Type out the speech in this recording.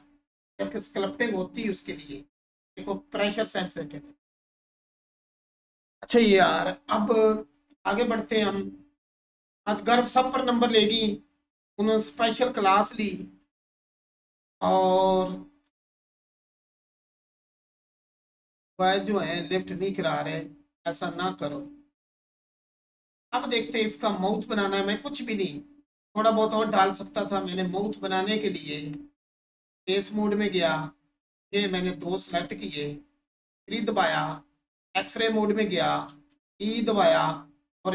जबकि स्कल्पटिंग होती है उसके लिए, देखो प्रेशर सेंसिटिव है। अच्छा यार अब आगे बढ़ते हैं हम। आज घर सब पर नंबर लेगी, उन्होंने स्पेशल क्लास ली और वह जो है लिफ्ट नहीं करा रहे, ऐसा ना करो। अब देखते हैं इसका माउथ बनाना है। मैं कुछ भी नहीं, थोड़ा बहुत और डाल सकता था। मैंने माउथ बनाने के लिए फेस मोड में गया, ये मैंने 2 सेलेक्ट किए, 3 दबाया, एक्सरे मोड में गया, E दबाया